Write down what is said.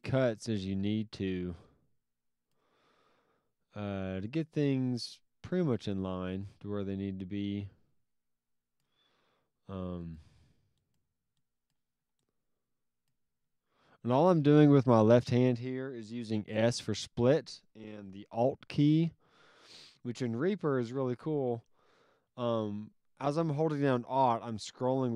cuts as you need to get things pretty much in line to where they need to be. And all I'm doing with my left hand here is using S for split and the Alt key, which in Reaper is really cool. As I'm holding down Alt, I'm scrolling